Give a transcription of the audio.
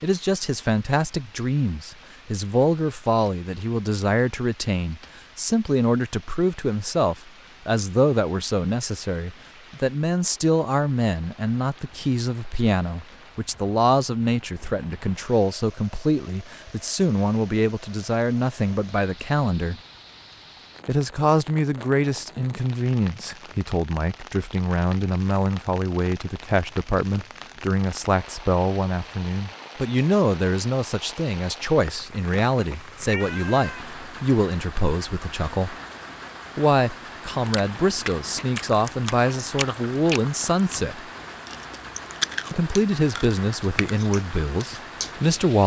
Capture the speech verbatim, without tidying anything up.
It is just his fantastic dreams, his vulgar folly that he will desire to retain, simply in order to prove to himself, as though that were so necessary, that men still are men and not the keys of a piano, which the laws of nature threaten to control so completely that soon one will be able to desire nothing but by the calendar. "It has caused me the greatest inconvenience," he told Mike, drifting round in a melancholy way to the cash department during a slack spell one afternoon. "But you know there is no such thing as choice in reality. Say what you like," you will interpose with a chuckle. "Why, Comrade Bristow sneaks off and buys a sort of woolen sunset." He completed his business with the inward bills. Mister